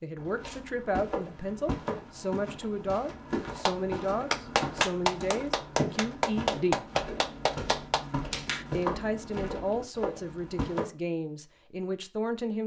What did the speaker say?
They had worked the trip out with a pencil. So much to a dog, so many dogs, so many days, QED. They enticed him into all sorts of ridiculous games in which Thornton himself